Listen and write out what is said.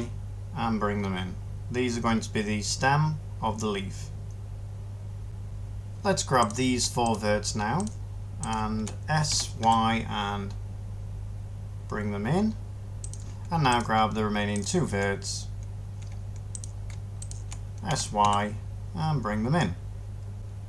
and bring them in. These are going to be the stem of the leaf. Let's grab these 4 verts now, and S, Y, and bring them in. And now grab the remaining 2 verts, S, Y, and bring them in.